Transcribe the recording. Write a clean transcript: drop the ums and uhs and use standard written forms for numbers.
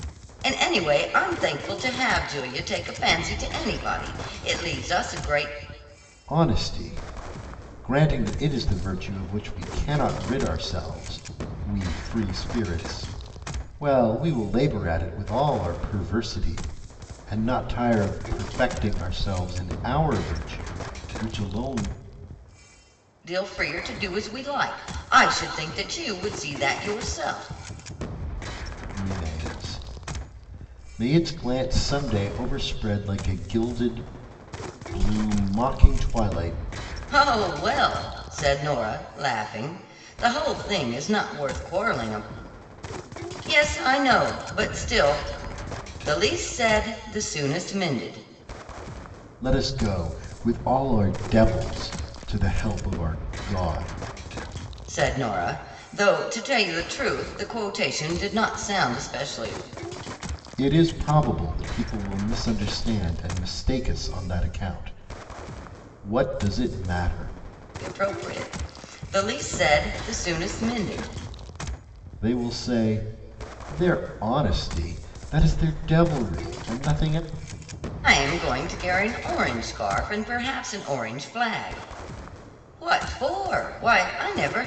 And anyway, I'm thankful to have Julia take a fancy to anybody. It leaves us a great... honesty. Granting that it is the virtue of which we cannot rid ourselves, we free spirits, well, we will labor at it with all our perversity, and not tire of perfecting ourselves in our virtue, which alone... Still freer to do as we like. I should think that you would see that yourself. Yes. May its glance someday overspread like a gilded, blue, mocking twilight. Oh, well, said Nora, laughing. The whole thing is not worth quarreling about. Yes, I know, but still, the least said, the soonest mended. Let us go, with all our devils, to the help of our God, said Nora, though, to tell you the truth, the quotation did not sound especially. It is probable that people will misunderstand and mistake us on that account. What does it matter? Appropriate. The least said, the soonest mended. They will say, their honesty, that is their devilry, and nothing else. I am going to carry an orange scarf and perhaps an orange flag. What for? Why, I never